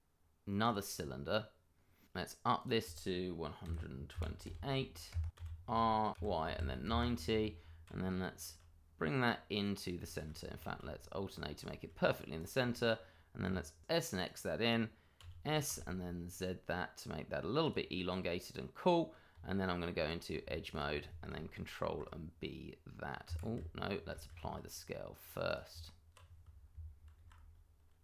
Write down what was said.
another cylinder. Let's up this to 128, R, Y, and then 90, and then let's bring that into the center. In fact, let's alternate to make it perfectly in the center, and then let's S and X that in, S, and then Z that to make that a little bit elongated and cool, and then I'm going to go into edge mode, and then Control and B that. Oh, no, let's apply the scale first.